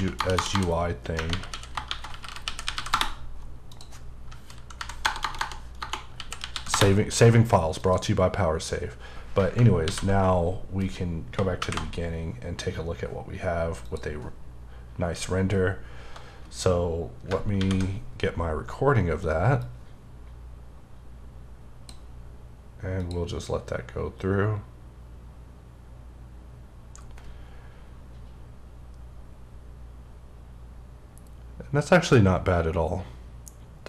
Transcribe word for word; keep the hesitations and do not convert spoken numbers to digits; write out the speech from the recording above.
S U I thing. Saving, saving files brought to you by PowerSave. But anyways, now we can go back to the beginning and take a look at what we have with a nice render. So let me get my recording of that. And we'll just let that go through. And that's actually not bad at all.